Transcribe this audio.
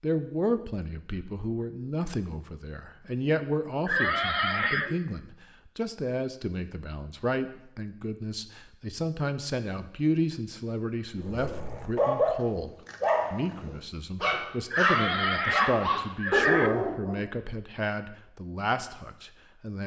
There were plenty of people who were nothing over there, and yet were awfully checking up in England, just as, to make the balance right, thank goodness, they sometimes sent out beauties and celebrities who left Britain cold. Meat criticism was evidently at the start to be sure her makeup had the last touch, and that